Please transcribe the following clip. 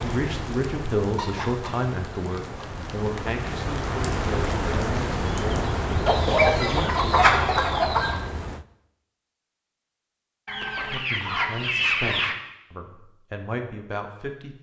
reached the ridge of hills a short time afterward, and looked anxiously toward the place wherein the Lord was to meet them. Kept in intense suspense, however, and might be about 50